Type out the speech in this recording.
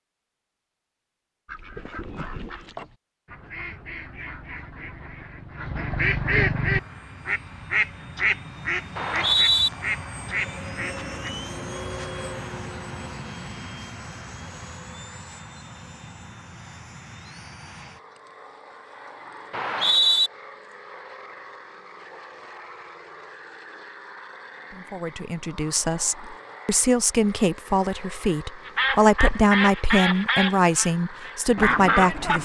Forward to introduce us. Her sealskin cape fall at her feet, while I put down my pen and, rising, stood with my back to the